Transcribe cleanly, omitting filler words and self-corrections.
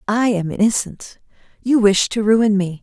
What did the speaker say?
I am innocent. You wish to ruin me.